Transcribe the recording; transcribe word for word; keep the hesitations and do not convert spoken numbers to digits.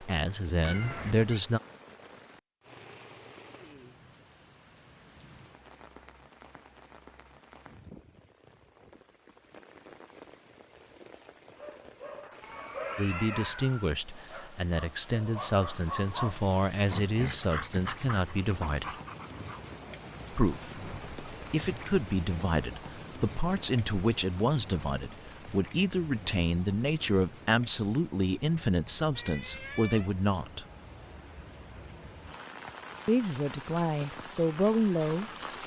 As then, there does not be distinguished, and that extended substance insofar as it is substance cannot be divided. Proof. If it could be divided, the parts into which it was divided would either retain the nature of absolutely infinite substance, or they would not. This vertical line, so going low,